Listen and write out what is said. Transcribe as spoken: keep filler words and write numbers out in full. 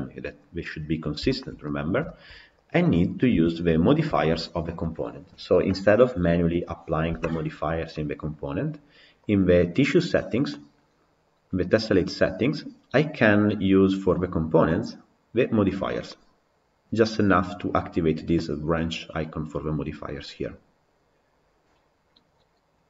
that they should be consistent, remember, I need to use the modifiers of the component. So instead of manually applying the modifiers in the component, in the tissue settings, the tessellate settings, I can use for the components the modifiers. Just enough to activate this branch icon for the modifiers here.